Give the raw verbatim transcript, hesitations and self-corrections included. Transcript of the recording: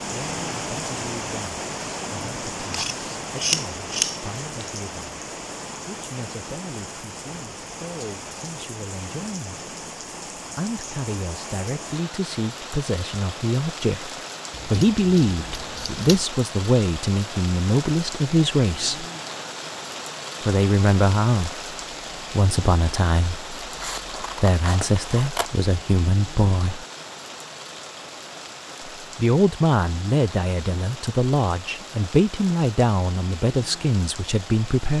Which met a fairly pretty, tall, sensual enjoyment, and carry us directly to seek possession of the object, for he believed that this was the way to make him the noblest of his race. For they remember how, once upon a time, their ancestor was a human boy. The old man led Iadilla to the lodge and bade him lie down on the bed of skins which had been prepared